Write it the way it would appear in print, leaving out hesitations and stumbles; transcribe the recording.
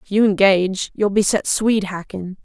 If you engage, you'll be set Swede hacking.